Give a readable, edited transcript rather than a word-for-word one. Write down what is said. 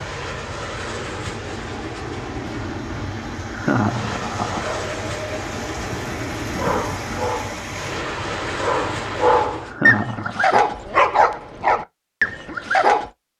(no speech)